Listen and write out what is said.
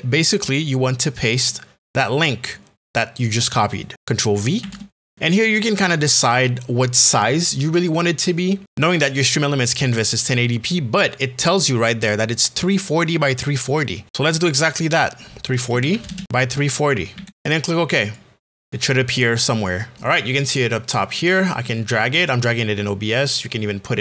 basically you want to paste that link that you just copied. Control V. And here you can kind of decide what size you really want it to be, knowing that your Stream Elements canvas is 1080p, but it tells you right there that it's 340 by 340. So let's do exactly that, 340 by 340, and then click OK. It should appear somewhere. All right, you can see it up top here. I can drag it. I'm dragging it in OBS. You can even put it